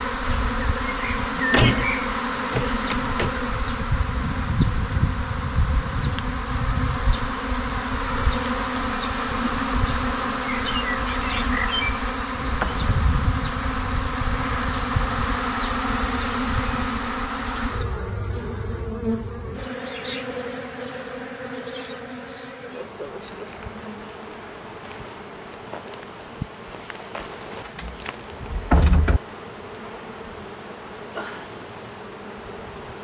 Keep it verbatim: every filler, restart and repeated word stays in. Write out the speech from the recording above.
(no speech)